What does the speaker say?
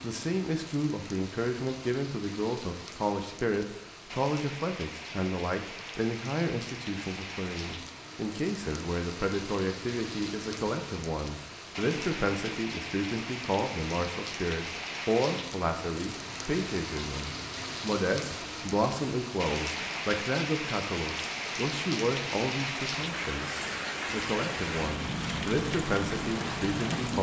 The same is true of the encouragement given to the growth of college spirit, college athletics, and the like in the higher institutions of learning. In cases where the predatory activity is a collective one, this propensity is frequently called the martial spirit, or, lastly, patriotism. Modeste blossomed in clothes, like that of Catullus. Was she worth all these precautions? The collective one. This propensity is frequently called